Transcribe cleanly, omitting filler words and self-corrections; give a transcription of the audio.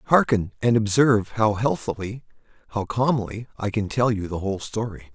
Hearken and observe how healthily, how calmly I can tell you the whole story.